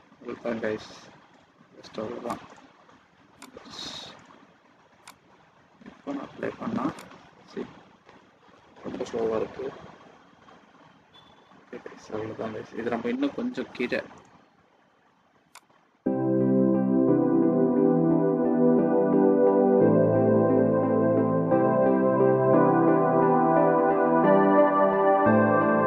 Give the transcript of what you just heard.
இதுதான் guys just அவ்வளோதான். இப்போ நான் அப்ளை பண்ணால் ரொம்ப ஸ்லோவாக இருக்குது. அவ்வளோதான் கைஸ். இது நம்ம இன்னும் கொஞ்சம் கீழே